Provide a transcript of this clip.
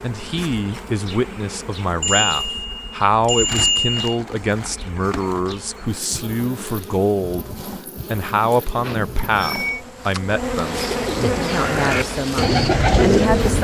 And he is witness of my wrath, how it was kindled against murderers who slew for gold, and how upon their path I met them. It did not matter so much, and we had this